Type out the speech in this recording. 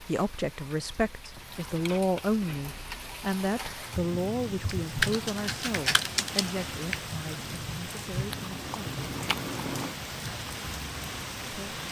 The object of respect is the law only, and that the law which we impose on ourselves, and yet recognize as necessary in